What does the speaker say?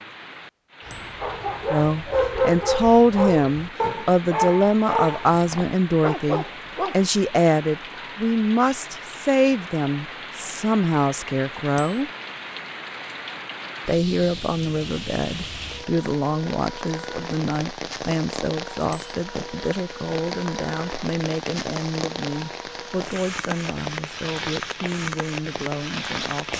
and told him of the dilemma of Ozma and Dorothy, and she added, "We must save them somehow, Scarecrow." They hear up on the riverbed, through the long watches of the night, "I am so exhausted that the bitter cold and damp may make an end of me, for towards sunrise there will be a keen wind blowing from off